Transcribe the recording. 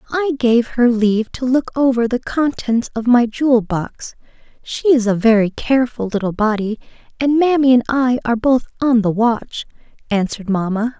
I gave her leave to look over the contents of my jewel box. She is a very careful little body, and Mammy and I are both on the watch," answered Mamma,